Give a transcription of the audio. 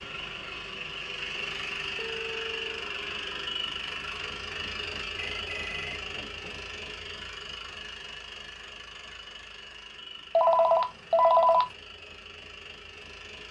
(no speech)